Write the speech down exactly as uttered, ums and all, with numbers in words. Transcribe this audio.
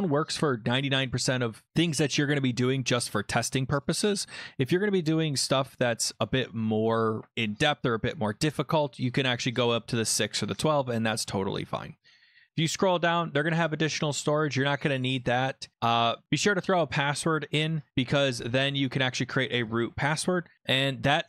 works for ninety-nine percent of things that you're going to be doing just for testing purposes. If you're going to be doing stuff that's a bit more in depth or a bit more difficult, you can actually go up to the six or the twelve, and that's totally fine. If you scroll down, they're going to have additional storage. You're not going to need that. Uh, be sure to throw a password in, because then you can actually create a root password, and that